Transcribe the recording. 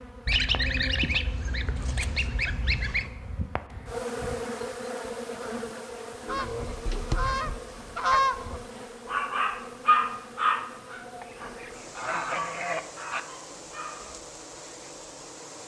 (no speech)